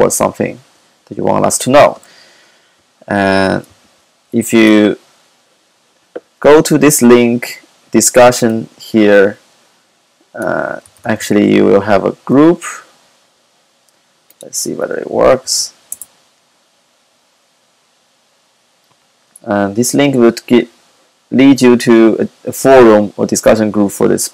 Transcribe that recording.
or something that you want us to know. And if you go to this link discussion here, actually you will have a group. Let's see whether it works. And this link would lead you to a forum or discussion group for this